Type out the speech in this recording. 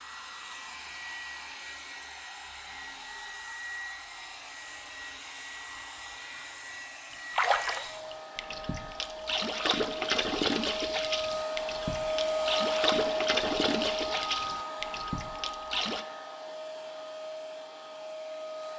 (no speech)